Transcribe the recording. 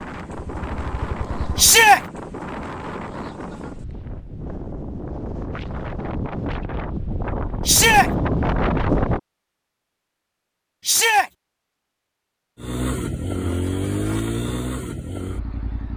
Shit! Shit! Shit!